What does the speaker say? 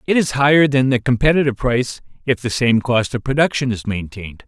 It is higher than the competitive price if the same cost of production is maintained.